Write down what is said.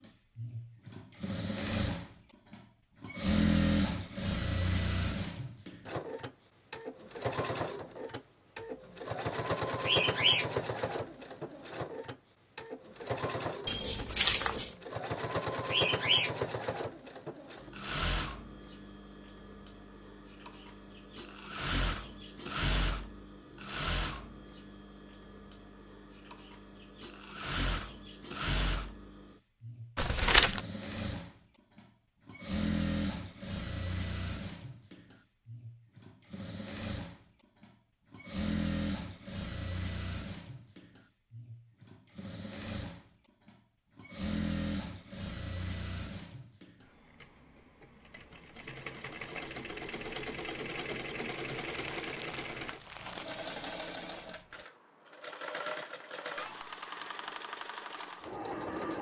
(no speech)